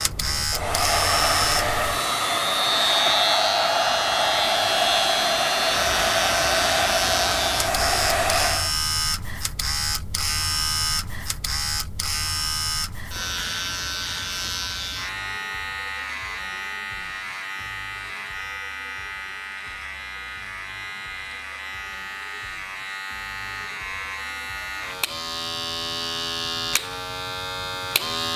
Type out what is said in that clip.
(no speech)